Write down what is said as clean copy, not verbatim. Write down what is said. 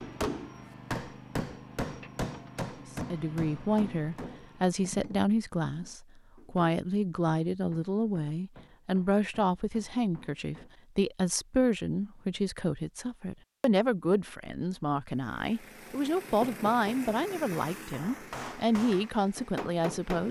a degree whiter as he set down his glass, quietly glided a little away, and brushed off with his handkerchief the aspersion which his coat had suffered. We were never good friends, Mark and I. It was no fault of mine, but I never liked him, and he, consequently, I suppose,